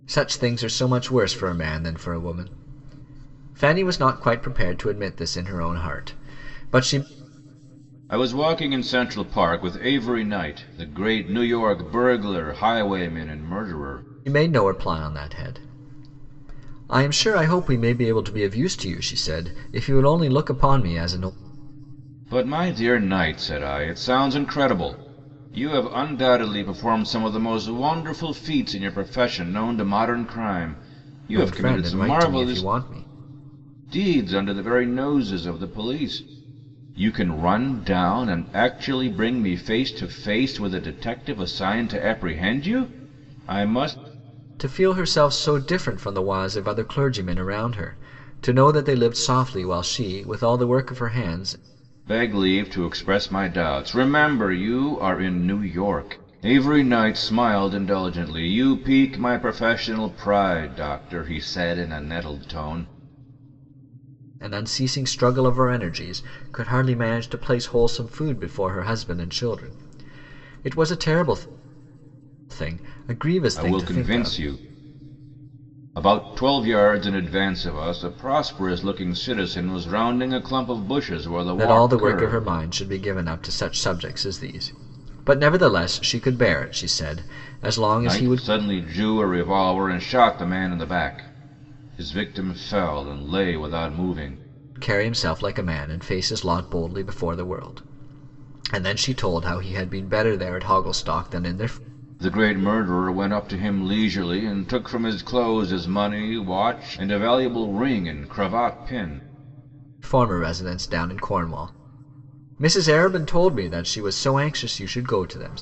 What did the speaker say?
Such things are so much worse for a man than for a woman. Fanny was not quite prepared to admit this in her own heart, but she. I was walking in Central Park with Avery Knight, the great New York burglar, highwayman, and murderer. She made no reply on that head. "I am sure I hope we may be able to be of use to you," she said, "if you will only look upon me as an." "But, my dear Knight," said I, "it sounds incredible. You have undoubtedly performed some of the most wonderful feats in your profession known to modern crime. You have committed some marvelous deeds under the very noses of the police. You can run down and actually bring me face to face with a detective assigned to apprehend you? I must..." To feel herself so different from the wives of other clergymen around her, to know that they lived softly while she, with all the work of her hands. "Beg leave to express my doubts. Remember, you are in New York." Avery Knight smiled indulgently. "You pique my professional pride, Doctor," he said in a nettled tone. An unceasing struggle of her energies, could hardly manage to place wholesome food before her husband and children. It was a terrible thing, a grievous thing to think of. "I will convince you. About 12 yards in advance of us, a prosperous-looking citizen was rounding a clump of bushes where the walk curved." That all the work of her mind should be given up to such subjects as these. But nevertheless she could bear it, she said, as long as he would. Suddenly drew a revolver and shot the man in the back. His victim fell and lay without moving. Carry himself like a man and face his lot boldly before the world. And then she told how he had been better there at Hogglestock than in their. The great murderer went up to him leisurely and took from his clothes his money, watch, and a valuable ring and cravat pin. Former residence down in Cornwall. "Mrs. Arabin told me that she was so anxious you should go to them."